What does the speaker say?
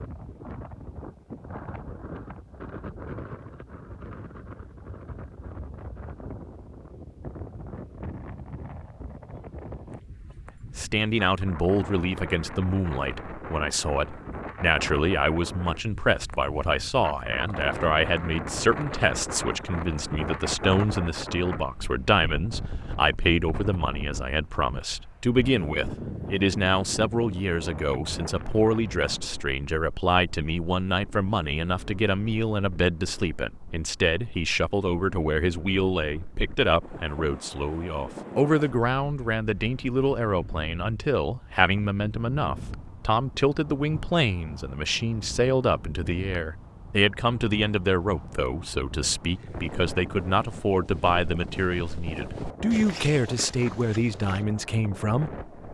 Standing out in bold relief against the moonlight when I saw it. Naturally, I was much impressed by what I saw, and after I had made certain tests which convinced me that the stones in the steel box were diamonds, I paid over the money as I had promised. To begin with, it is now several years ago since a poorly dressed stranger applied to me one night for money enough to get a meal and a bed to sleep in. Instead, he shuffled over to where his wheel lay, picked it up, and rode slowly off. Over the ground ran the dainty little aeroplane until, having momentum enough, Tom tilted the wing planes and the machine sailed up into the air. They had come to the end of their rope, though, so to speak, because they could not afford to buy the materials needed. Do you care to state where these diamonds came from?